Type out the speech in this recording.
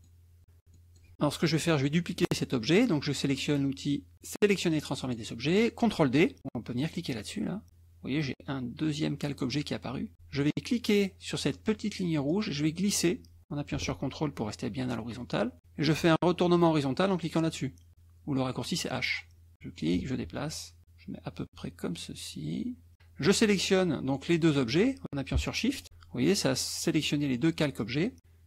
Alors ce que je vais faire, je vais dupliquer cet objet, donc je sélectionne l'outil sélectionner et transformer des objets, CTRL D, on peut venir cliquer là-dessus, là. Vous voyez, j'ai un deuxième calque objet qui est apparu. Je vais cliquer sur cette petite ligne rouge, et je vais glisser, en appuyant sur CTRL pour rester bien à l'horizontale, et je fais un retournement horizontal en cliquant là-dessus, où le raccourci c'est H. Je clique, je déplace, je mets à peu près comme ceci. Je sélectionne donc les deux objets, en appuyant sur Shift. Vous voyez, ça a sélectionné les deux calques objets.